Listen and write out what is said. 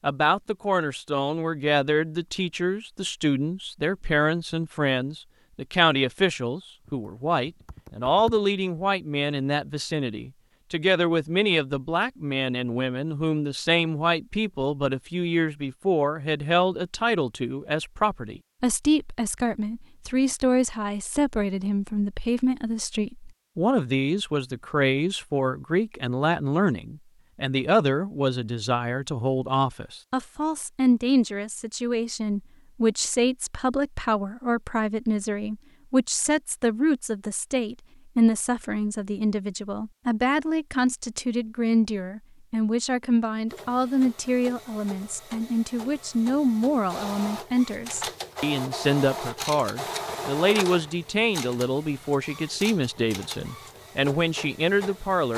About the cornerstone were gathered the teachers, the students, their parents and friends, the county officials, who were white, and all the leading white men in that vicinity, together with many of the black men and women whom the same white people but a few years before had held a title to as property. A steep escarpment, 3 stories high, separated him from the pavement of the street. One of these was the craze for Greek and Latin learning, and the other was a desire to hold office. A false and dangerous situation, which sates public power or private misery, which sets the roots of the state in the sufferings of the individual. A badly constituted grandeur, in which are combined all the material elements and into which no moral element enters. And send up her card. The lady was detained a little before she could see Miss Davidson, and when she entered the parlor,